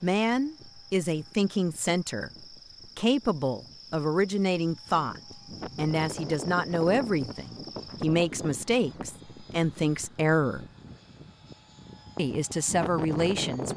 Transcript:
Man is a thinking center, capable of originating thought, and as he does not know everything, he makes mistakes and thinks error. Is to sever relations